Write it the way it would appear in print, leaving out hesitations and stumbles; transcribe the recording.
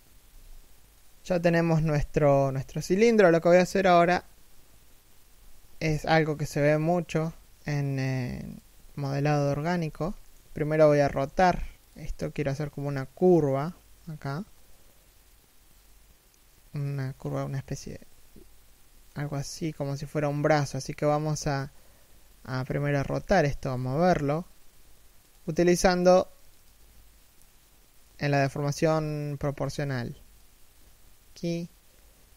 Ya tenemos nuestro cilindro. Lo que voy a hacer ahora es algo que se ve mucho en modelado orgánico. Primero voy a rotar esto, quiero hacer como una curva acá. Una curva, una especie de algo así, como si fuera un brazo. Así que vamos a primero rotar esto, a moverlo, utilizando en la deformación proporcional. Aquí